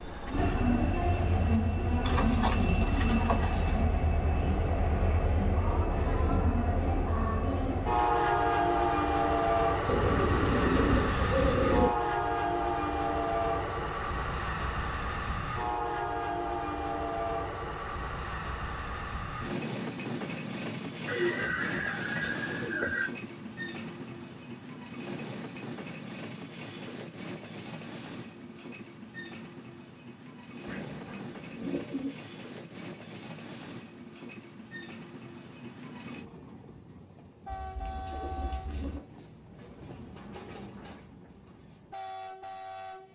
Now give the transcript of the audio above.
(no speech)